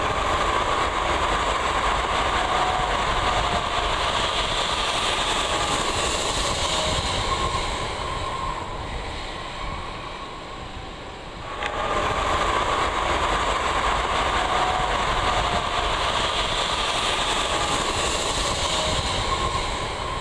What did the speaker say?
(no speech)